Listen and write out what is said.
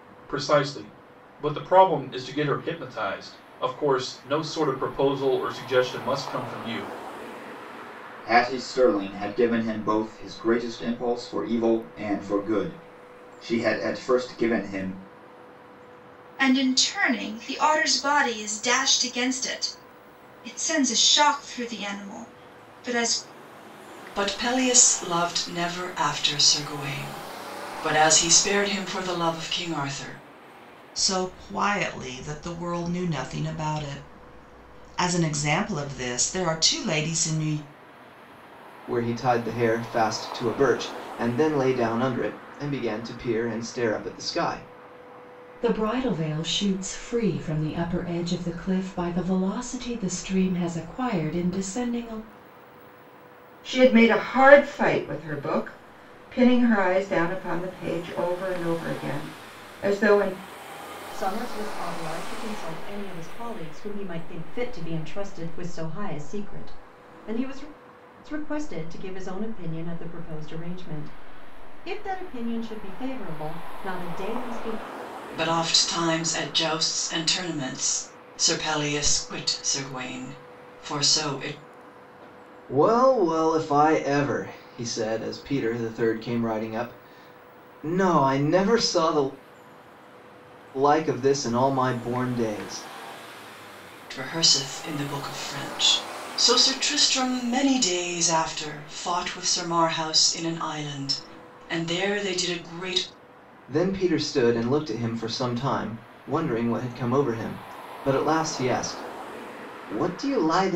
Precisely. But the problem is to get her hypnotized. Of course, no sort of proposal or suggestion must come from you. Hattie Sterling had given him both his greatest impulse for evil and for good. She had at first given him... And in turning, the otter's body is dashed against it. It sends a shock through the animal, But Pelias loved never after Sir Gawain. But as he spared him for the love of King Arthur, so quietly that the world knew nothing about it. As an example of this, there are 2 ladies in where he tied the hair fast to a birch, and then lay down under it, and began to peer and stare up at the sky. The bridal veil shoots free from the upper edge of the cliff by the velocity the stream has acquired in descending. She had made a hard fight with her book, pinning her eyes down upon the page over and over again, as though in Somers was authorized to consult any of his colleagues whom he might think fit to be entrusted with so high a secret, and he was requested to give his own opinion of the proposed arrangement. If that opinion should be favorable, not a day must be... But oft times at jousts and tournaments, Sir Pelias quit Sir Gawain, for so it... Well, well, if I ever, he said as Peter the Third came riding up. No, I never saw the like of this in all my born days. Rehearseth in the book of French. So Sir Tristram many days after fought with Sir Marhaus in an island, and there they did a great... Then Peter stood and looked at him for some time, wondering what had come over him, but at last he asked, What do you lie